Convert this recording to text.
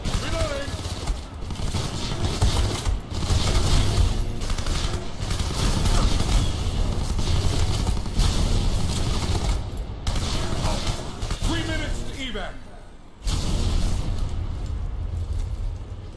(no speech)